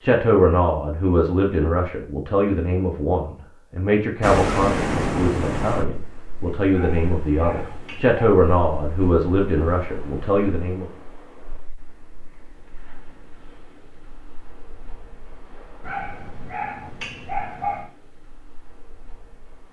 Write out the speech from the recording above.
Chateau Renaud, who has lived in Russia, will tell you the name of one, and Major Cavalcanti, who is an Italian, will tell you the name of the other. Chateau Renaud, who has lived in Russia, will tell you the name of...